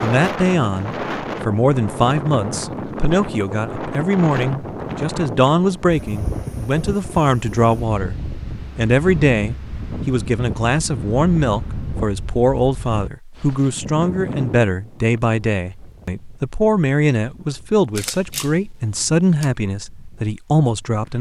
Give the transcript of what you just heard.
From that day on, for more than 5 months, Pinocchio got up every morning, just as dawn was breaking, and went to the farm to draw water. And every day, he was given a glass of warm milk for his poor old father, who grew stronger and better day by day. The poor marionette was filled with such great and sudden happiness that he almost dropped an